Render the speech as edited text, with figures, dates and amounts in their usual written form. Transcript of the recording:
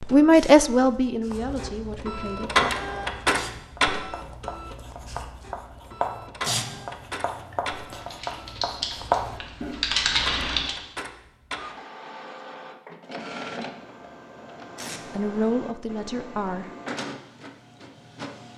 We might as well be in reality what we played it. And a roll of the letter R.